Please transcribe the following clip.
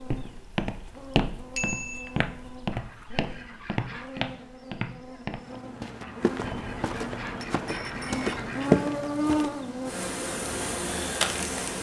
(no speech)